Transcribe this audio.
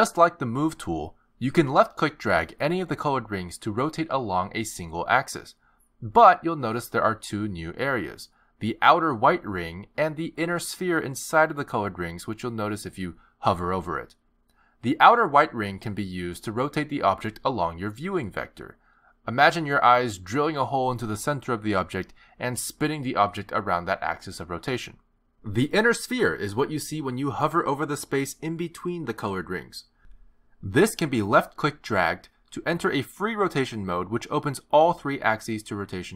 Just like the Move tool, you can left-click drag any of the colored rings to rotate along a single axis. But you'll notice there are two new areas, the outer white ring and the inner sphere inside of the colored rings, which you'll notice if you hover over it. The outer white ring can be used to rotate the object along your viewing vector. Imagine your eyes drilling a hole into the center of the object and spinning the object around that axis of rotation. The inner sphere is what you see when you hover over the space in between the colored rings. This can be left-click dragged to enter a free rotation mode, which opens all three axes to rotation